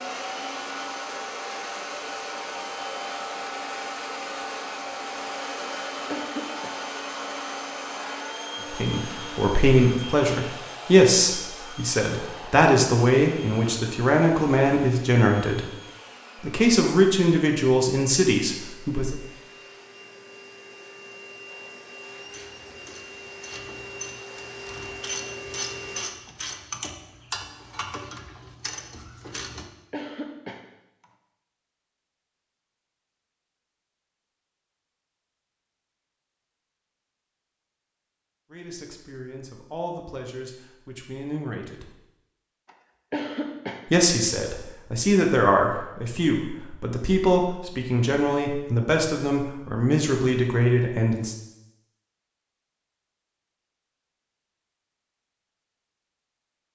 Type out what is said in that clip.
Or pain of pleasure. Yes, he said, that is the way in which the tyrannical man is generated. The case of rich individuals in cities who possess... greatest experience of all the pleasures which we enumerated. Yes, he said, I see that there are a few, but the people, speaking generally, and the best of them, are miserably degraded and